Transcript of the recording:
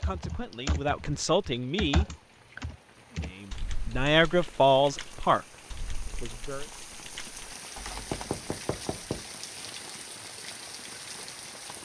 consequently, without consulting me, named Niagara Falls Park. Was very...